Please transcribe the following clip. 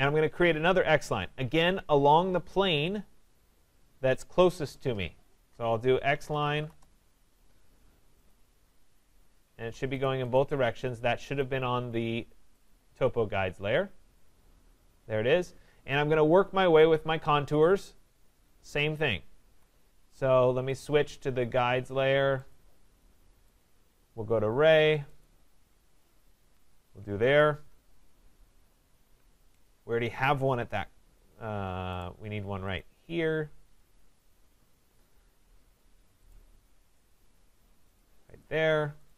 And I'm going to create another X line, again along the plane that's closest to me. So I'll do X line, and it should be going in both directions. That should have been on the topo guides layer. There it is. And I'm going to work my way with my contours. Same thing. So let me switch to the guides layer. We'll go to Ray. We'll do there. We already have one at that. We need one right here. Right there.